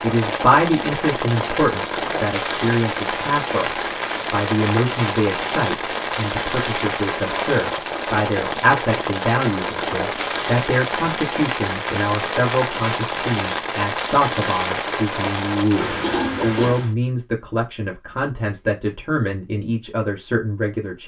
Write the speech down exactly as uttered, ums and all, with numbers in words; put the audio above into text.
It is by the interest and importance that experiences have for us, by the emotions they excite, and the purposes they subserve, by their affective values, of course, that their constitution in our several conscious streams as thoughts of ours is mainly ruled. The world means the collection of contents that determine in each other certain regular